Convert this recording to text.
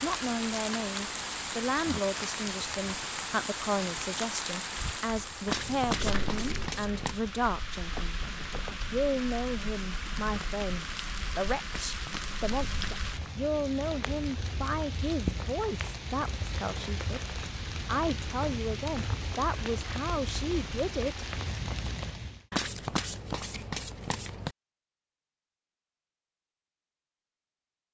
Not knowing their names, the landlord distinguished them, at the coroner's suggestion, as the fair gentleman and the dark gentleman. "You'll know him, my friends, the wretch, the monster. You'll know him by his voice. That was how she did. I tell you again, that was how she did it."